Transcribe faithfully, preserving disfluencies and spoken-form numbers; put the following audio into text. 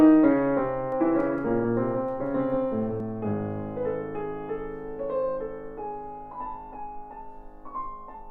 (no speech)